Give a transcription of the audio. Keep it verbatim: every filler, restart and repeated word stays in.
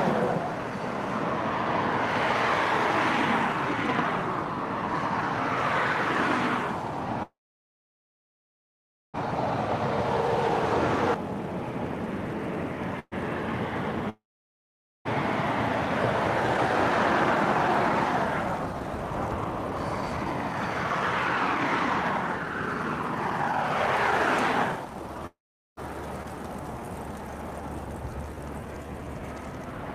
(no speech)